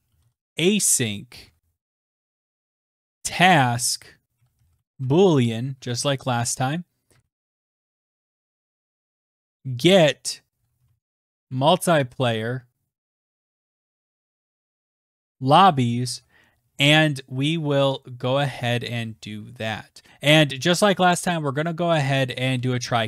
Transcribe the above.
async task boolean, just like last time, get multiplayer lobbies, and we will go ahead and do that. And just like last time, we're going to go ahead and do a try